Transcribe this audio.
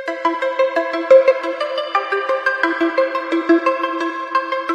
(no speech)